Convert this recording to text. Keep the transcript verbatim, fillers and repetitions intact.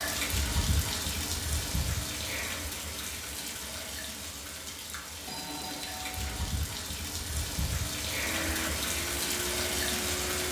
(no speech)